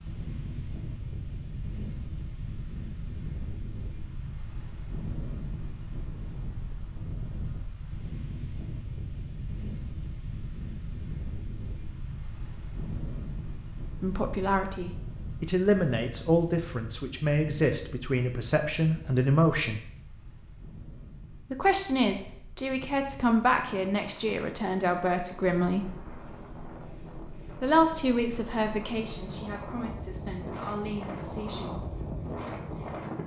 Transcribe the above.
And popularity. It eliminates all difference which may exist between a perception and an emotion. The question is, do we care to come back here next year? Returned Alberta grimly. The last 2 weeks of her vacation she had promised to spend with Arlene at the seashore.